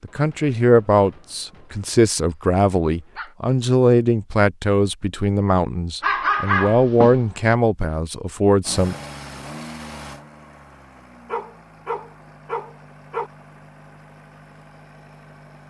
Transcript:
The country hereabouts consists of gravelly, undulating plateaus between the mountains, and well-worn camel paths afford some